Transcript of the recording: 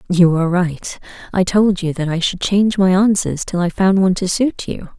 You were right. I told you that I should change my answers till I found one to suit you.